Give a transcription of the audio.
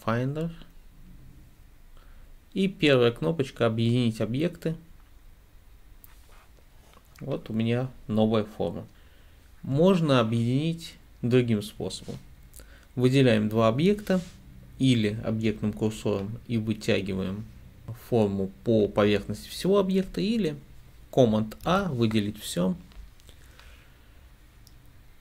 Finder. И первая кнопочка «Объединить объекты». Вот у меня новая форма. Можно объединить другим способом. Выделяем два объекта или объектным курсором и вытягиваем форму по поверхности всего объекта, или Command-A, выделить все.